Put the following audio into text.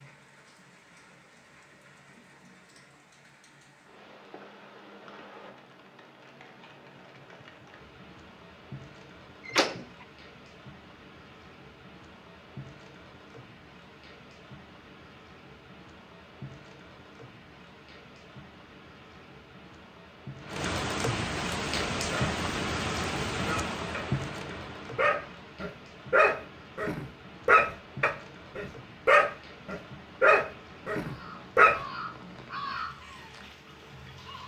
(no speech)